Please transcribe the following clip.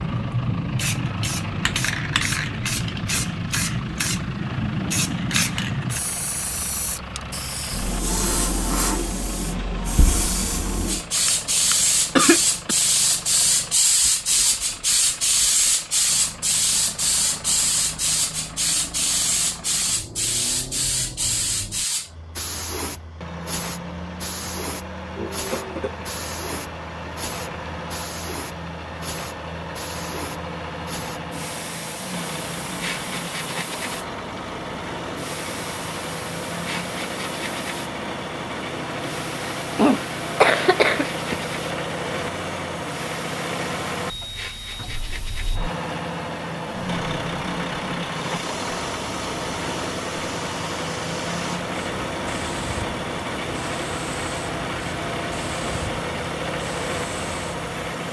(no speech)